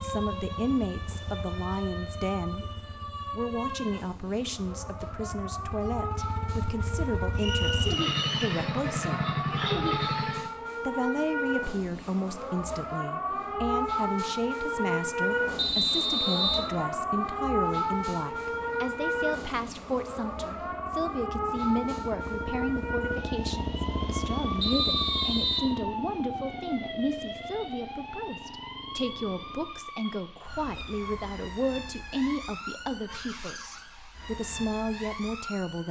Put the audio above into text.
Some of the inmates of the lion's den were watching the operations of the prisoner's toilette with considerable interest. Directly, sir. The valet reappeared almost instantly, and having shaved his master, assisted him to dress entirely in black. As they sailed past Fort Sumter, Sylvia could see men at work repairing the fortifications. Estralla knew them, and it seemed a wonderful thing that Missy Sylvia proposed. Take your books and go quietly without a word to any of the other pupils. With a smile yet more terrible